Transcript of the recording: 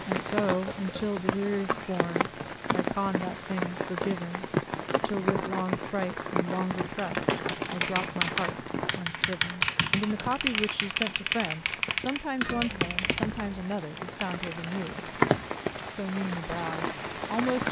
And so, until delirious born, As on that thing forgiven, Till with long fright and longer trust I drop my heart unshriven. And in the copies which she sent to friends, sometimes one poem, sometimes another, is found to have been used. So mean a brow, almost